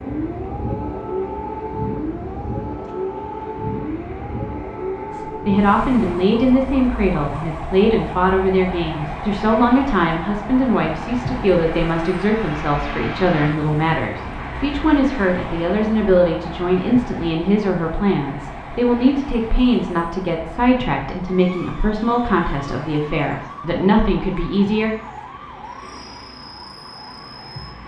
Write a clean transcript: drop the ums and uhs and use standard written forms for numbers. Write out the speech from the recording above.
They had often been laid in the same cradle and had played and fought over their games. After so long a time, husband and wife ceased to feel that they must exert themselves for each other in little matters. If each one is hurt at the other's inability to join instantly in his or her plans, they will need to take pains not to get sidetracked into making a personal contest of the affair. That nothing could be easier,